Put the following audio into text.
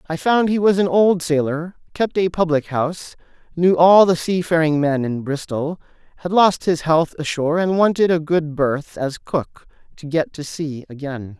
I found he was an old sailor, kept a public house, knew all the seafaring men in Bristol, had lost his health ashore and wanted a good berth as cook to get to sea again.